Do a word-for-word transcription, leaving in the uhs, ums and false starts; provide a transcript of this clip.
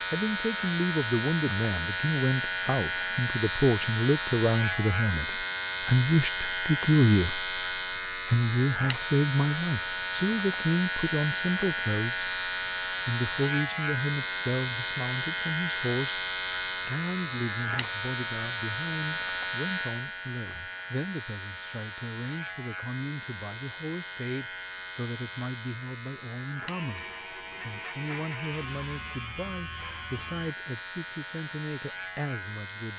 Having taken leave of the wounded man, the King went out into the porch and looked around for the hermit. "I wished to kill you, and you have saved my life." So the King put on simple clothes, and before reaching the hermit's cell dismounted from his horse, and leaving his bodyguard behind, went on alone. Then the peasants tried to arrange for the commune to buy the whole estate, so that it might be held by all in common, and anyone who had money could buy, besides at fifty cents an acre, as much good